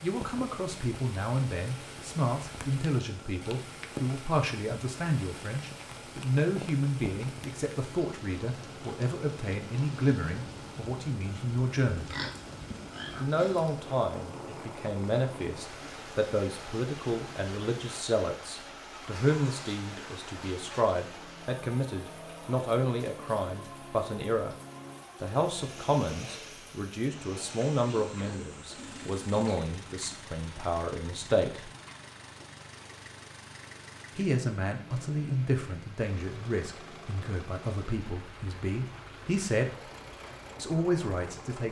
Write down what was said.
You will come across people now and then, smart, intelligent people, who will partially understand your French, but no human being, except the thought reader, will ever obtain any glimmering of what you mean from your German. In no long time it became manifest that those political and religious zealots, to whom this deed was to be ascribed, had committed not only a crime, but an error. The House of Commons, reduced to a small number of members, was nominally the supreme power in the state. He is a man utterly indifferent to danger and risk incurred by other people, is B. He said, "It's always right to take